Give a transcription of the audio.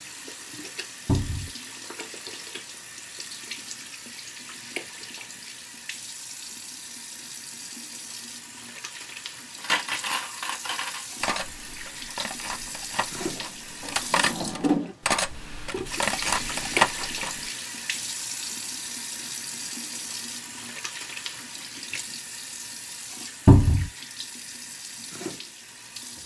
(no speech)